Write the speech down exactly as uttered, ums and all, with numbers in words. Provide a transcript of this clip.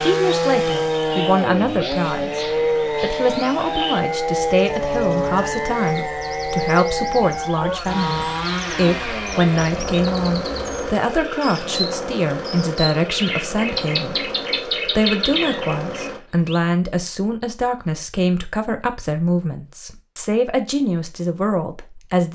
few years later, he won another prize, but he was now obliged to stay at home half the time to help support the large family. If, when night came on, the other craft should steer in the direction of Sandhaven, they would do likewise and land as soon as darkness came to cover up their movements. Save a genius to the world, as